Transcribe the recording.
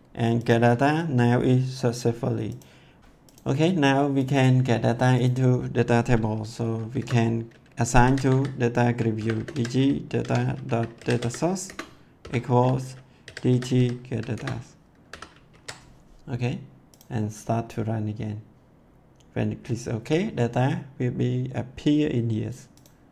and get data now is successfully. Okay, now we can get data into data table. So we can assign to data attribute eg data source equals dt get data. Okay, and start to run again. When you click OK, data will be appear in here.